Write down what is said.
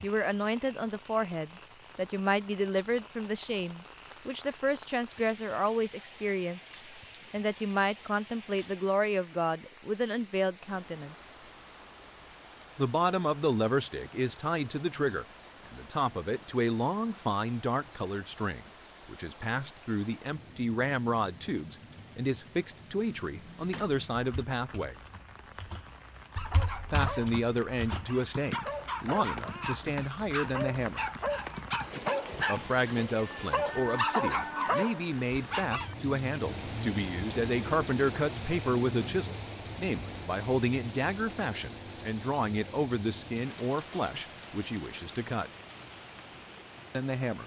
You were anointed on the forehead, that you might be delivered from the shame which the first transgressor always experienced, and that you might contemplate the glory of God with an unveiled countenance. The bottom of the lever stick is tied to the trigger, and the top of it to a long, fine, dark-colored string, which is passed through the empty ramrod tubes and is fixed to a tree on the other side of the pathway. Fasten the other end to a stake, long enough to stand higher than the hammer. A fragment of flint or obsidian may be made fast to a handle, to be used as a carpenter cuts paper with a chisel, namely by holding it dagger fashion and drawing it over the skin or flesh which he wishes to cut. Then the hammer